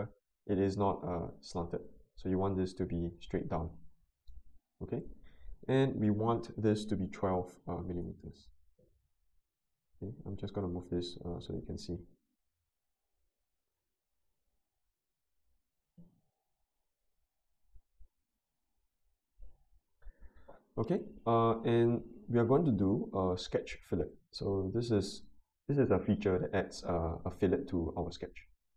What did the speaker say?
it is not slanted. So you want this to be straight down. Okay, and we want this to be 12 millimeters. Okay, I'm just going to move this so you can see. Okay, and we are going to do a sketch fillet. So this is a feature that adds a fillet to our sketch.